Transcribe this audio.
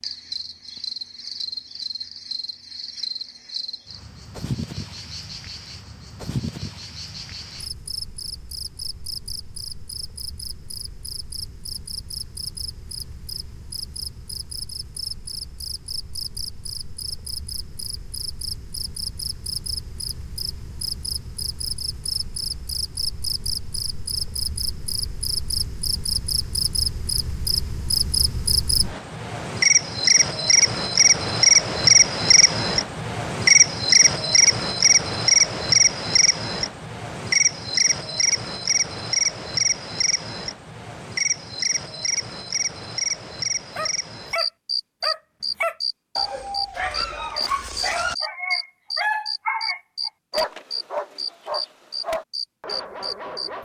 (no speech)